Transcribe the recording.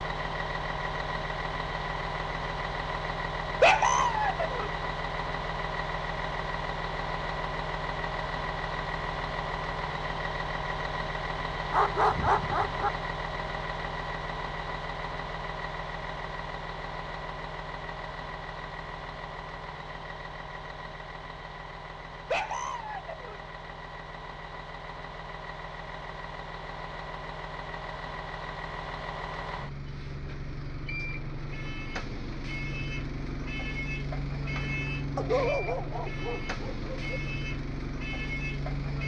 (no speech)